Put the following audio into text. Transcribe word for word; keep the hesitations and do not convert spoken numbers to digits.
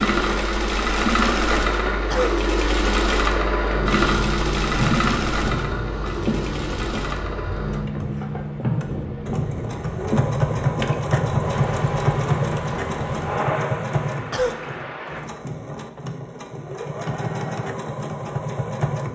(no speech)